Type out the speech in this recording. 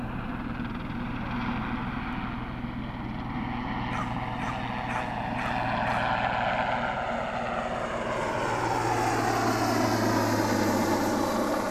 (no speech)